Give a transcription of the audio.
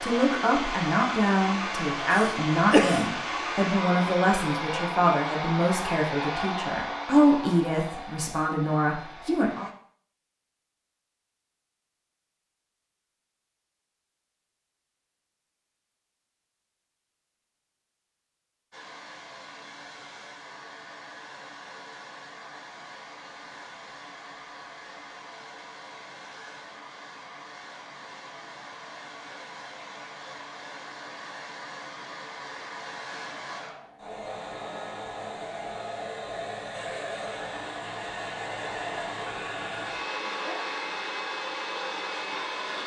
To look up and not down, to look out and not in, had been one of the lessons which her father had been most careful to teach her. "Oh, Edith," responded Nora, "you are all..."